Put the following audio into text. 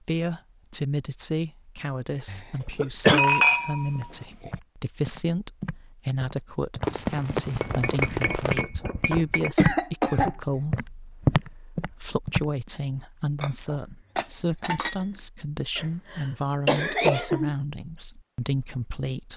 fear, timidity, cowardice, and pusillanimity. Deficient, inadequate, scanty, and incomplete. Dubious, equivocal, fluctuating, and uncertain. Circumstance, condition, environment, or surroundings. And incomplete,